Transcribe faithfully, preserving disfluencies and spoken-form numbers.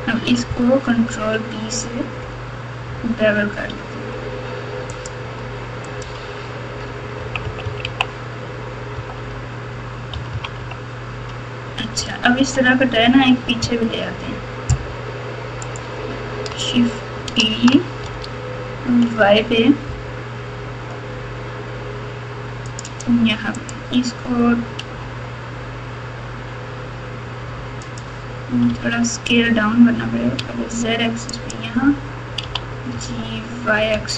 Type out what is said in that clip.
अब इसको control P से डबल कर लेते हैं। अच्छा, अब इस तरह का टर्न है, एक पीछे भी ले आते हैं। शिफ्ट ई वाई पे यहाँ इसको थोड़ा स्केल डाउन करना पड़ेगा। अब जेड एक्सिस पे यहाँ, जी वाई एक्सिस